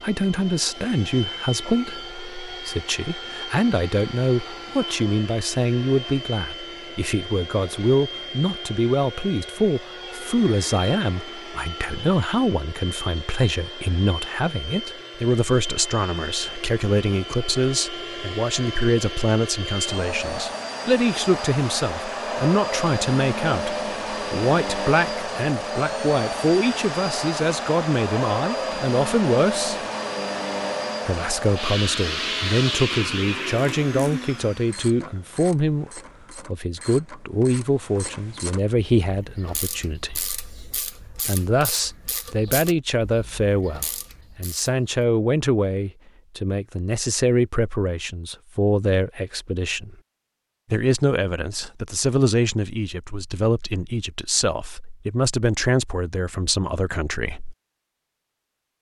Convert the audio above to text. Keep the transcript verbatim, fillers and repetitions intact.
"I don't understand you, husband," said she, "and I don't know what you mean by saying you would be glad, if it were God's will not to be well pleased, for, fool as I am, I don't know how one can find pleasure in not having it." They were the first astronomers, calculating eclipses and watching the periods of planets and constellations. Let each look to himself, and not try to make out white, black, and black, white, for each of us is as God made him, aye, and often worse. Velasco promised all, and then took his leave, charging Don Quixote to inform him of his good or evil fortunes whenever he had an opportunity. And thus they bade each other farewell, and Sancho went away to make the necessary preparations for their expedition. There is no evidence that the civilization of Egypt was developed in Egypt itself. It must have been transported there from some other country.